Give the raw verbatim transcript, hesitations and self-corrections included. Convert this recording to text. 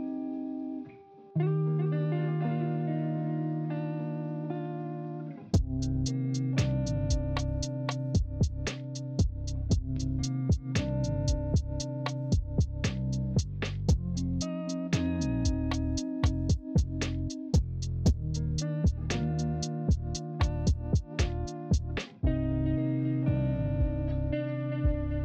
(no speech)